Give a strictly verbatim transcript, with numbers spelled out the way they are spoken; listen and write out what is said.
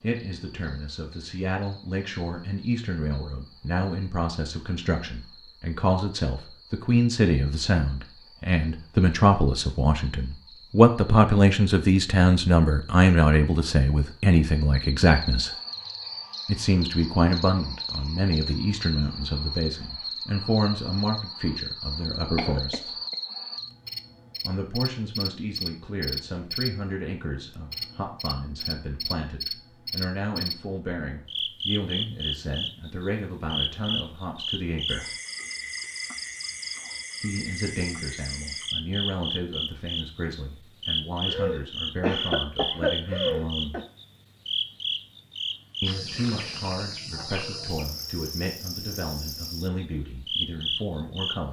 It is the terminus of the Seattle, Lakeshore, and Eastern Railroad, now in process of construction, and calls itself the Queen City of the Sound and the metropolis of Washington. What the populations of these towns number, I am not able to say with anything like exactness. It seems to be quite abundant on many of the eastern mountains of the basin, and forms a marked feature of their upper forests. On the portions most easily cleared, some three hundred acres of hop vines have been planted, and are now in full bearing, yielding, it is said, at the rate of about a ton of hops to the acre. He is a dangerous animal, a near relative of the famous grizzly, and wise hunters are very fond of letting him alone. He is too much hard, repressive toil to admit of the development of lily beauty, either in form or color.